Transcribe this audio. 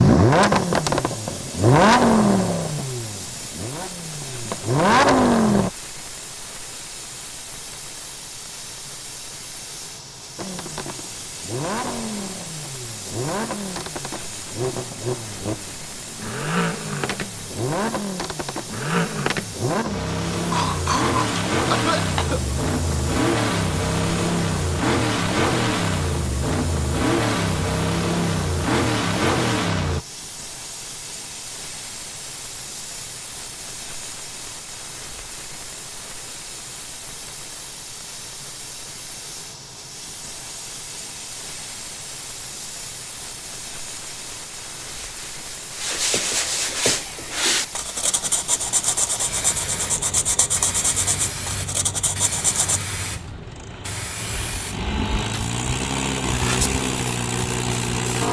(no speech)